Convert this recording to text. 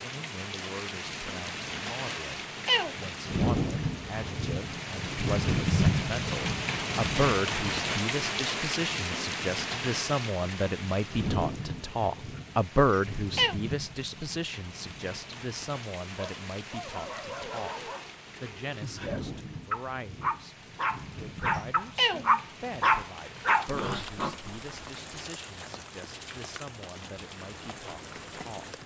When the word is pronounced maudlin. When it's maudlin, adjective, unpleasant, sentimental, a bird whose peevish disposition suggested to someone that it might be taught to talk. A bird whose peevish disposition suggested to someone that it might be taught to talk. The genus has 2 varieties. Good providers, bad providers. Bird whose peevish disposition suggested to someone that it might be taught to talk.